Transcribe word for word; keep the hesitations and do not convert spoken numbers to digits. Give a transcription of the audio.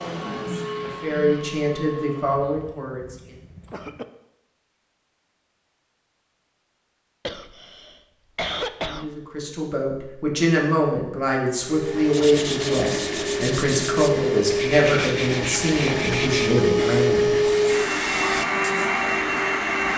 The fairy chanted the following words in into the crystal boat, which in a moment glided swiftly away to the west, and Prince Koga was never again seen in his little land.